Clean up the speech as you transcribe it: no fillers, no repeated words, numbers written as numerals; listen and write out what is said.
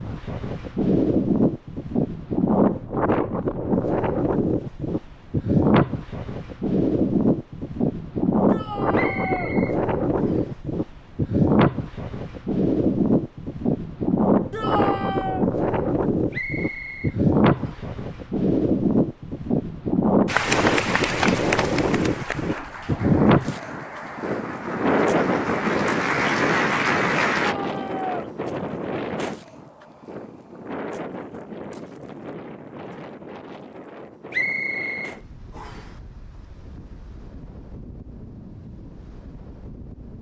(no speech)